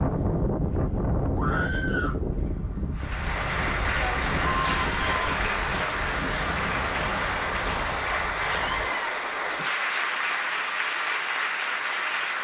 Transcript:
(no speech)